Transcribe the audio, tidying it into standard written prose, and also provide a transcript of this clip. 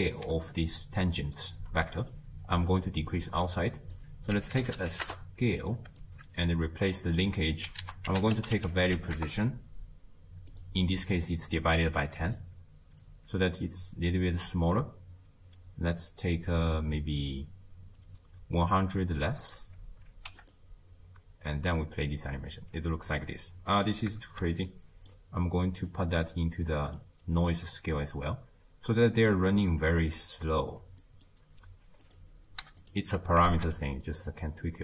of this tangent vector, I'm going to decrease outside. So let's take a scale and replace the linkage. I'm going to take a value position. In this case, it's divided by 10, so that it's a little bit smaller. Let's take maybe 100 less, and then we play this animation. It looks like this. This is too crazy. I'm going to put that into the noise scale as well, so that they're running very slow. It's a parameter thing, just can't tweak it.